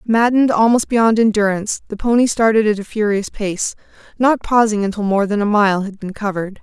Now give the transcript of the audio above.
Maddened almost beyond endurance, the pony started at a furious pace, not pausing until more than a mile had been covered.